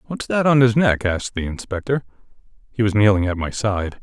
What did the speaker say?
"What's that on his neck?" asked the inspector. He was kneeling at my side.